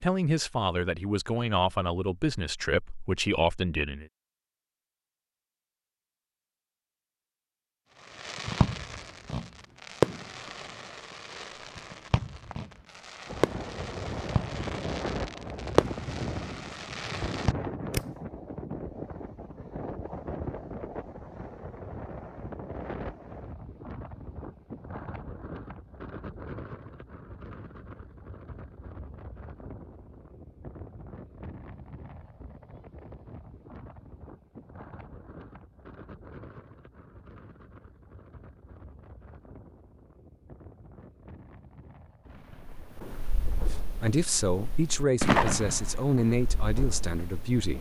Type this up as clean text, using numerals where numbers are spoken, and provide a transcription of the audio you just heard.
telling his father that he was going off on a little business trip, which he often did in it. And if so, each race will possess its own innate ideal standard of beauty.